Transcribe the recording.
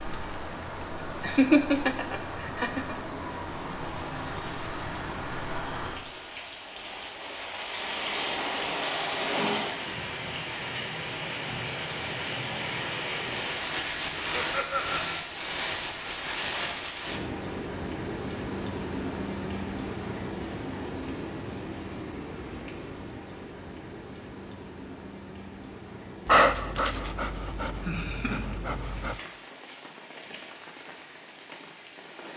(no speech)